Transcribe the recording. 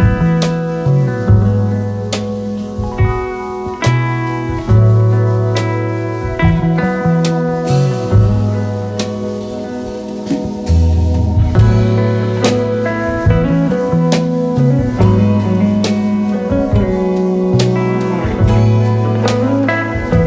(no speech)